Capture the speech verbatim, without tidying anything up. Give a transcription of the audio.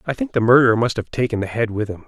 I think the murderer must have taken the head with him.